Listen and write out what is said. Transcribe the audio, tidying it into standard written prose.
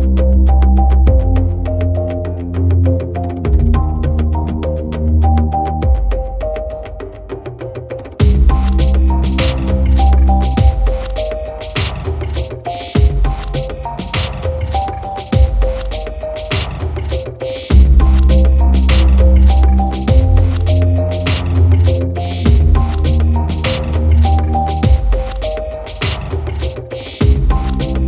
(no speech)